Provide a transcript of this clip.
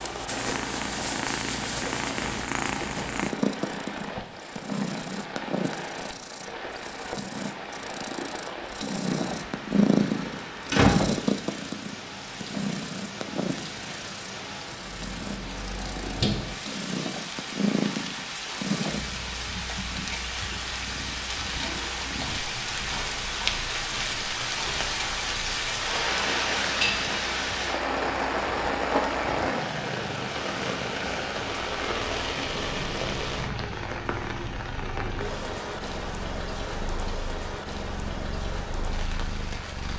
(no speech)